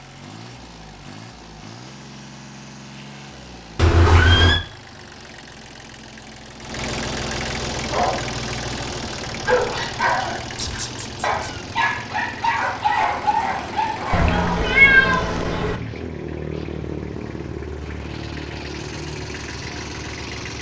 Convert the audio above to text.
(no speech)